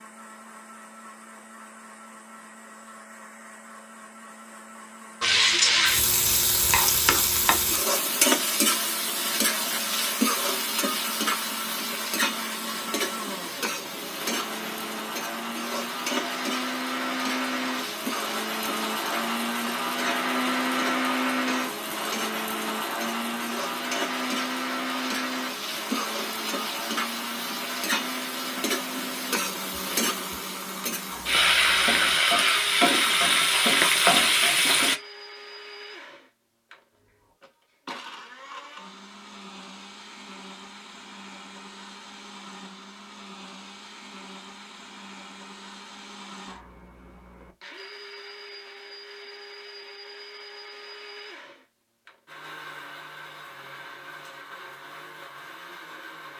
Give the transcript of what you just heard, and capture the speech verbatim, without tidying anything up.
(no speech)